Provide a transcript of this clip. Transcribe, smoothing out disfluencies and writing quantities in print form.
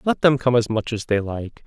Let them come as much as they like.